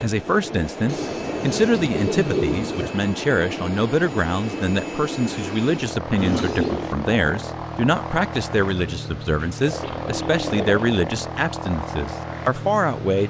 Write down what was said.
As a first instance, consider the antipathies which men cherish on no better grounds than that persons whose religious opinions are different from theirs do not practice their religious observances, especially their religious abstinences, are far outweighed